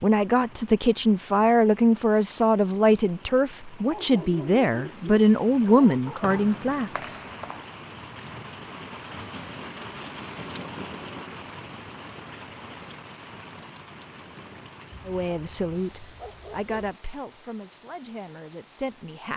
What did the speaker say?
When I got to the kitchen fire looking for a sod of lighted turf, what should be there but an old woman carding flax? By way of salute, I got a pelt from a sledgehammer that sent me